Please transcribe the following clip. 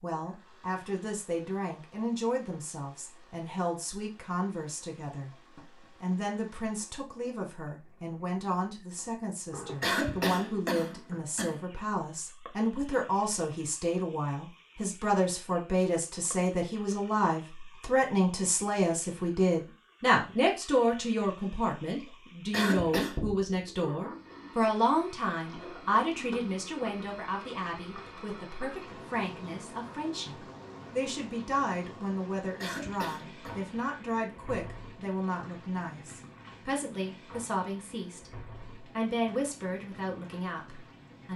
Well, after this they drank and enjoyed themselves, and held sweet converse together. And then the prince took leave of her, and went on to the second sister, the one who lived in the silver palace. And with her also he stayed a while. His brothers forbade us to say that he was alive, threatening to slay us if we did. Now, next door to your compartment, do you know who was next door? For a long time, Ida treated Mr. Wendover of the Abbey with the perfect frankness of friendship. They should be dyed when the weather is dry. If not dried quick, they will not look nice. Presently the sobbing ceased, and Ben whispered without looking up,